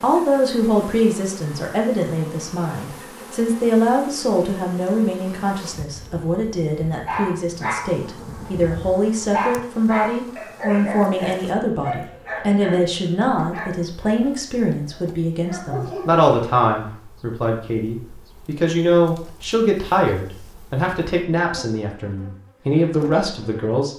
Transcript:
All those who hold pre-existence are evidently of this mind, since they allow the soul to have no remaining consciousness of what it did in that pre-existent state, either wholly separate from body or informing any other body. And if they should not, it is plain experience would be against them. Not all the time, replied Katie, because you know, she'll get tired and have to take naps in the afternoon. Any of the rest of the girls